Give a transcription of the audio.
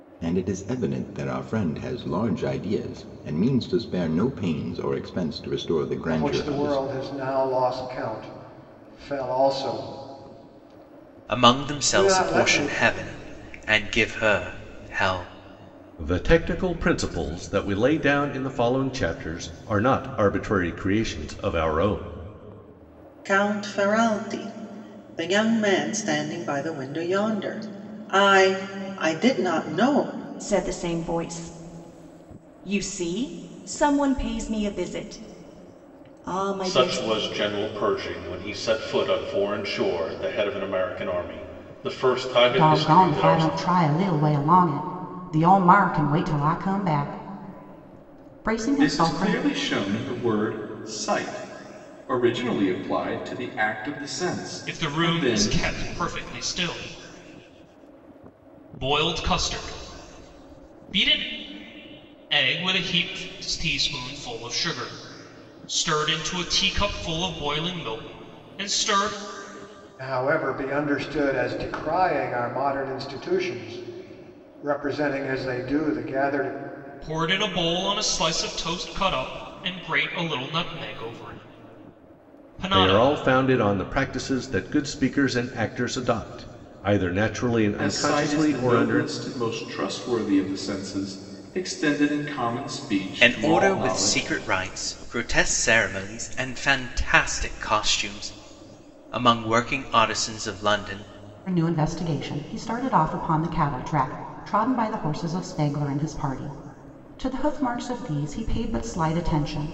And it is evident that our friend has large ideas and means to spare no pains or expense to restore the grandeur of which the world has now lost count, fell also. Among themselves apportion heaven, and give her hell. The technical principles that we lay down in the following chapters are not arbitrary creations of our own. Count Ferralti, the young man standing by the window yonder. I did not know, said the same voice. You see, someone pays me a visit. Ah, my dear. Such was General Pershing when he set foot on foreign shore at the head of an American army. The first time in history that if I don't try a little way along it, the old mar can wait till I come back. Bracing himself. This is clearly shown in the word sight, originally applied to the act of the sense. If the room is kept perfectly still. Boiled custard. Beaten egg with a heaped teaspoonful of sugar. Stirred into a teacup full of boiling milk, and stirred. However, be understood as decrying our modern institutions, representing as they do the gathered. Poured in a bowl on a slice of toast cut up, and grate a little nutmeg over it. Panada. They are all founded on the practices that good speakers and actors adopt, either naturally and unconsciously or under its most trustworthy of the senses, extended in common speech. An order with secret rites, grotesque ceremonies, and fantastic costumes. Among working artisans of London. For a new investigation, he started off upon the cattle track, trodden by the horses of Spangler and his party. To the hoof marks of these he paid but slight attention,